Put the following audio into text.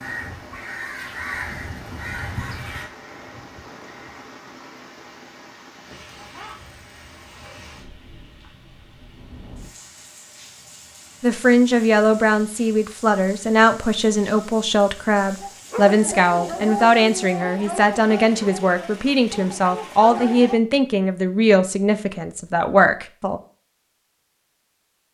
The fringe of yellow-brown seaweed flutters, and out pushes an opal-shelled crab. Levin scowled, and without answering her, he sat down again to his work, repeating to himself all that he had been thinking of the real significance of that work.